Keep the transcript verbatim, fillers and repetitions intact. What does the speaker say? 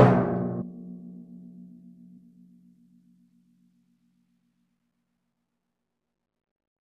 (no speech)